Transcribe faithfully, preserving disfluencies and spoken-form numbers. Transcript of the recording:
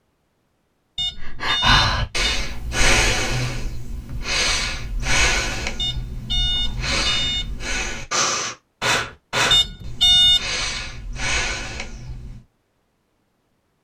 (no speech)